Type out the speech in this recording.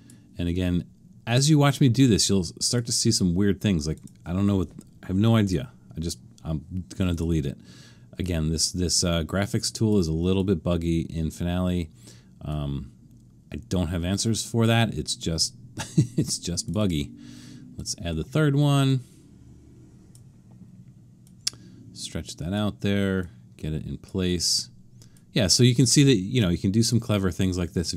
And again, as you watch me do this, you'll start to see some weird things. Like, I don't know what, I have no idea. I'm going to delete it. Again, this graphics tool is a little bit buggy in Finale. I don't have answers for that. It's just, it's just buggy. Let's add the third one. Stretch that out there. Get it in place. Yeah, so you can see that, you know, you can do some clever things like this.